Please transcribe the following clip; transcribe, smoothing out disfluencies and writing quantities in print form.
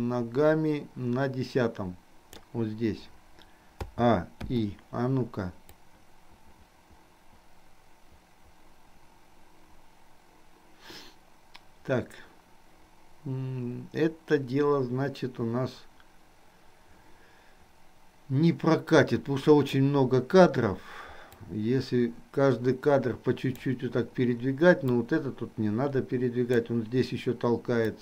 ногами на 10-м. Вот здесь. А ну-ка. Так. Это дело, значит, у нас не прокатит, потому что очень много кадров. Если каждый кадр по чуть-чуть вот так передвигать, но вот этот тут не надо передвигать, он здесь еще толкается.